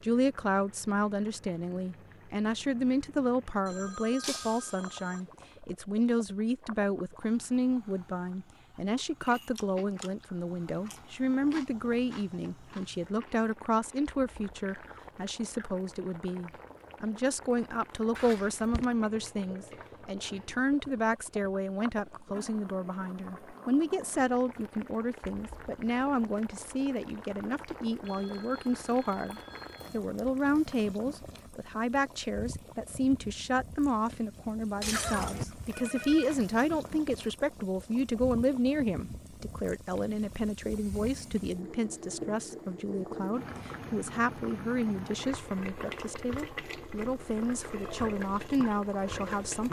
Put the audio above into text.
Julia Cloud smiled understandingly and ushered them into the little parlor blazed with fall sunshine, its windows wreathed about with crimsoning woodbine. And as she caught the glow and glint from the window, she remembered the gray evening when she had looked out across into her future as she supposed it would be. "I'm just going up to look over some of my mother's things," and she turned to the back stairway and went up, closing the door behind her. "When we get settled, you can order things, but now I'm going to see that you get enough to eat while you're working so hard." There were little round tables with high-backed chairs that seemed to shut them off in a corner by themselves. "Because if he isn't, I don't think it's respectable for you to go and live near him," declared Ellen in a penetrating voice, to the intense distress of Julia Cloud, who was happily hurrying the dishes from the breakfast table. "Little things for the children often, now that I shall have something